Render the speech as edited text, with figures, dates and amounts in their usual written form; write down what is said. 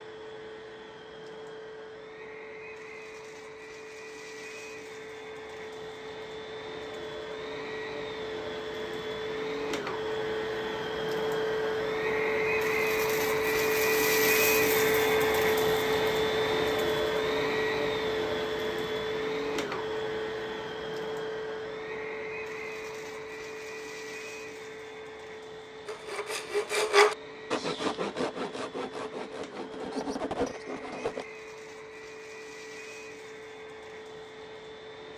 (no speech)